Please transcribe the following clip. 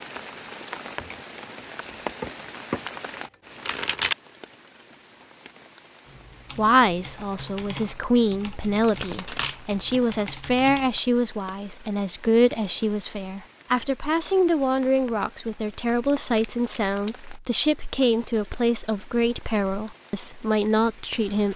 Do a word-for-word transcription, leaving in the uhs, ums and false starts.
Wise also was his queen Penelope, and she was as fair as she was wise, and as good as she was fair. After passing the wandering rocks with their terrible sights and sounds, the ship came to a place of great peril. Might not treat him